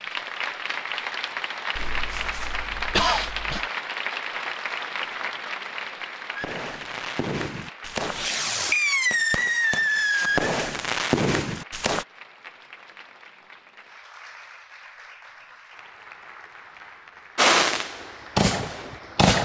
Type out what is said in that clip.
(no speech)